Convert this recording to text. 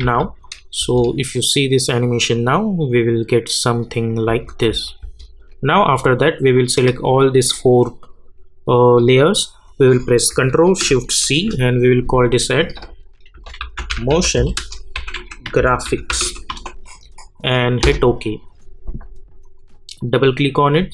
now. So if you see this animation now, we will get something like this. Now after that we will select all these 4 layers. We will press Ctrl+Shift+C and we will call this at motion graphics and hit OK. Double click on it